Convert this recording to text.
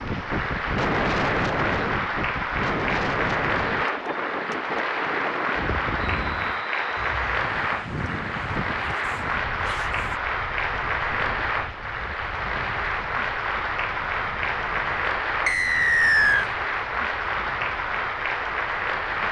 (no speech)